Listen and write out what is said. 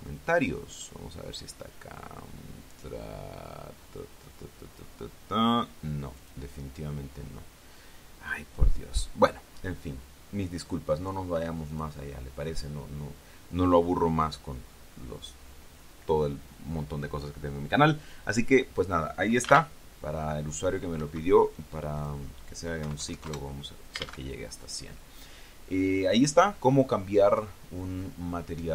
Comentarios. Vamos a ver si está acá. No, definitivamente no. Ay, por Dios. Bueno, en fin, mis disculpas. No nos vayamos más allá, ¿le parece? No lo aburro más con todo el montón de cosas que tengo en mi canal. Así que, pues nada, ahí está. Para el usuario que me lo pidió, para que se haga un ciclo, vamos a hacer que llegue hasta 100. Ahí está cómo cambiar un material